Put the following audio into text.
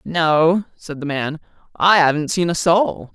"No," said the man, "I haven't seen a soul."